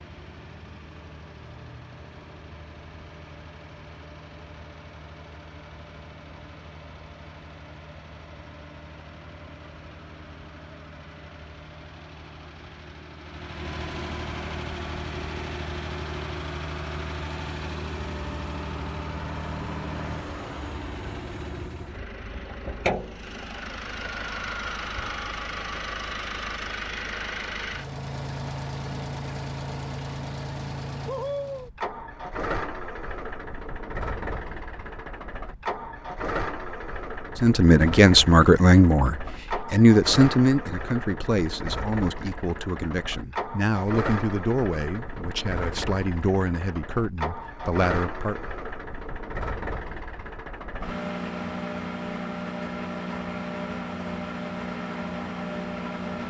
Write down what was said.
Sentiment against Margaret Langmore, and knew that sentiment in a country place is almost equal to a conviction. Now, looking through the doorway, which had a sliding door and a heavy curtain, the latter part.